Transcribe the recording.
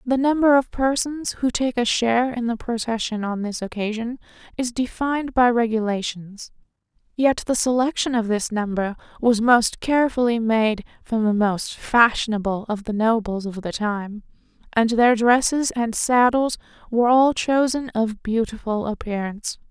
The number of persons who take a share in the procession on this occasion is defined by regulations. Yet the selection of this number was most carefully made from the most fashionable of the nobles of the time, and their dresses and saddles were all chosen of beautiful appearance.